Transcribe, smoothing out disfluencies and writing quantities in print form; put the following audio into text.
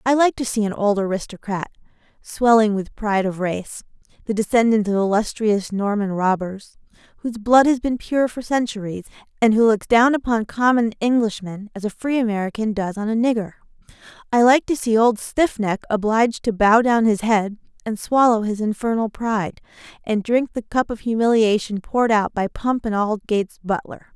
I like to see an old aristocrat, swelling with pride of race, the descendant of illustrious Norman robbers, whose blood has been pure for centuries, and who looks down upon common Englishmen as a free American does on a nigger. I like to see old Stiffneck obliged to bow down his head and swallow his infernal pride, and drink the cup of humiliation poured out by Pump and Aldgate's butler.